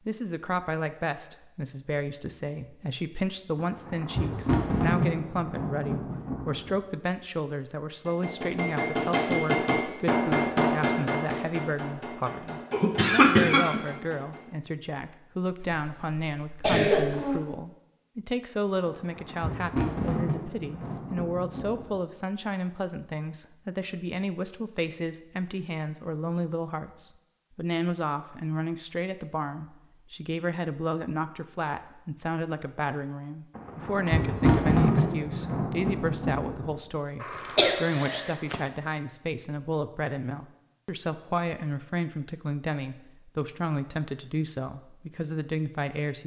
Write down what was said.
"This is the crop I like best," Mrs. Bear used to say, as she pinched the once thin cheeks, now getting plump and ruddy, or stroked the bent shoulders that were slowly straightening out with healthful work, good food, and the absence of that heavy burden, poverty. "Not very well for a girl," answered Jack, who looked down upon Nan with condescending approval. "It takes so little to make a child happy that it is a pity, in a world so full of sunshine and pleasant things, that there should be any wistful faces, empty hands, or lonely little hearts." But Nan was off, and running straight at the barn. She gave her head a blow that knocked her flat, and sounded like a battering ram. Before Nan could think of any excuse, Daisy burst out with the whole story, during which Stuffy tried to hide his face in a bowl of bread and milk. She kept herself quiet and refrained from tickling Demi, though strongly tempted to do so, because of the dignified airs he